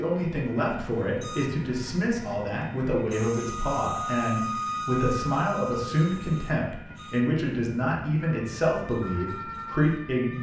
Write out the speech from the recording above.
The only thing left for it is to dismiss all that with a wave of its paw, and with a smile of assumed contempt, in which it does not even itself believe, creep a